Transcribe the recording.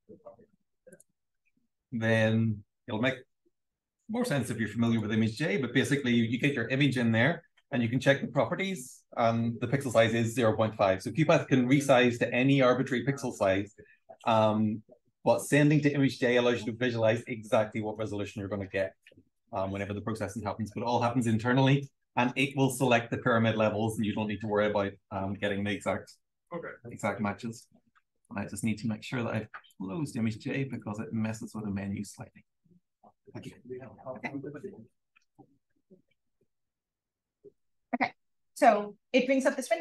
then it'll make more sense if you're familiar with ImageJ, but basically you get your image in there and you can check the properties, and the pixel size is 0.5. So QuPath can resize to any arbitrary pixel size, but sending to ImageJ allows you to visualize exactly what resolution you're going to get whenever the processing happens, but it all happens internally, and it will select the pyramid levels, and you don't need to worry about getting the exact matches. And I just need to make sure that I've closed ImageJ because it messes with the menu slightly. Okay. Okay, so it brings up this window.